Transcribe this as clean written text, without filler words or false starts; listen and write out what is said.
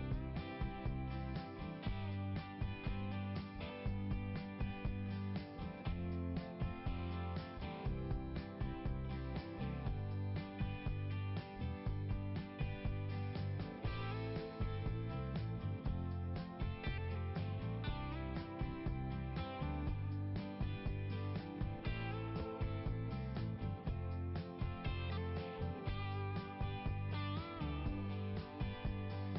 (no speech)